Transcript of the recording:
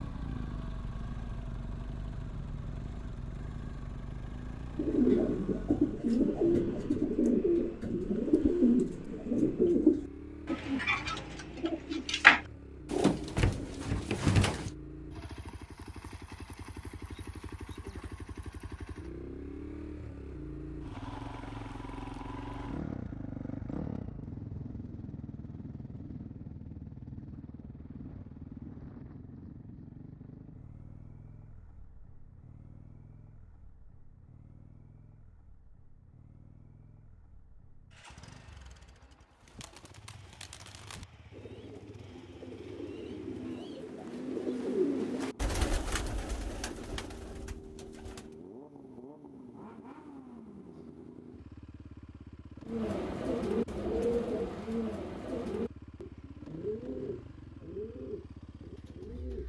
(no speech)